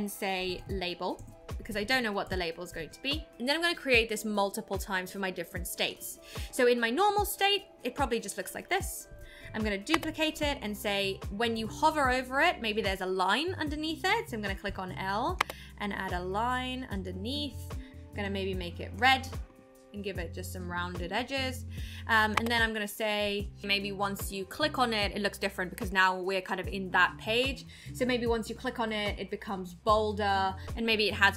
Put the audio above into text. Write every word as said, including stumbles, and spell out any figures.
and say label, because I don't know what the label is going to be. And then I'm going to create this multiple times for my different states. So in my normal state, it probably just looks like this. I'm going to duplicate it and say, when you hover over it, maybe there's a line underneath it. So I'm going to click on L and add a line underneath. I'm going to maybe make it red and give it just some rounded edges. Um, and then I'm gonna say, maybe once you click on it, it looks different because now we're kind of in that page. So maybe once you click on it, it becomes bolder and maybe it has